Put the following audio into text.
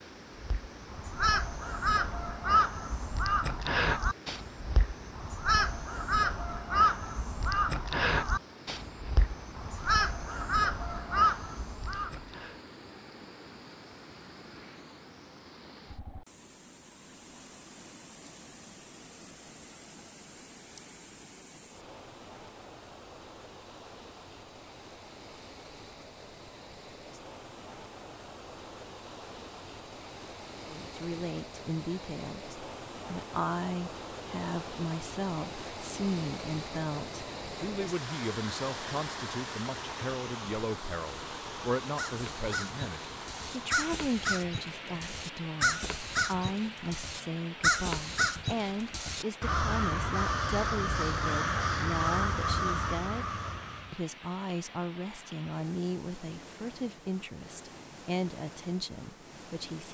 To relate in detail what I have myself seen and felt. Duly would he of himself constitute the much heralded Yellow Peril, were it not for his present management. The traveling carriage is at the door. I must say goodbye, and is the promise not doubly sacred now that she is dead? His eyes are resting on me with a furtive interest and attention which he